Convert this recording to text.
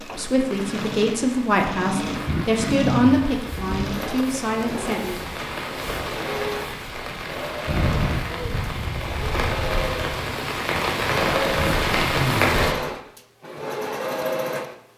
Swiftly to the gates of the White House, there stood on the picket line 2 silent sentinels.